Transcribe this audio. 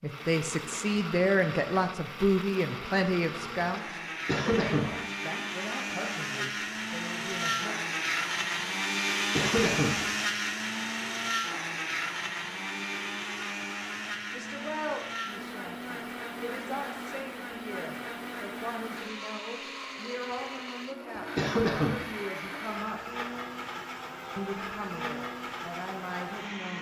If they succeed there and get lots of booty and plenty of scouts, Mr. Wells, the results say here, as far as we know, we're all on the lookout for you as you come up. You would come here, that I might have known.